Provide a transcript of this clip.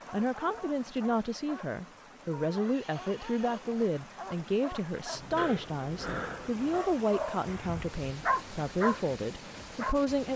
and her confidence did not deceive her. A resolute effort threw back the lid, and gave to her astonished eyes the view of a white cotton counterpane, properly folded, reposing at